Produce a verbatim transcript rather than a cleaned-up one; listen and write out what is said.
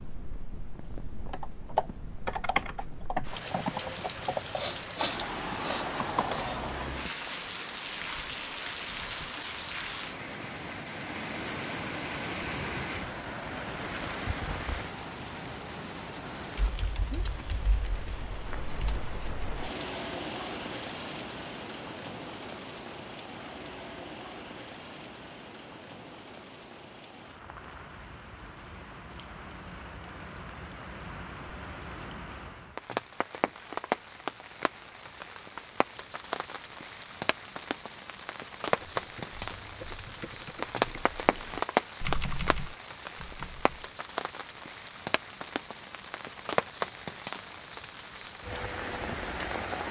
(no speech)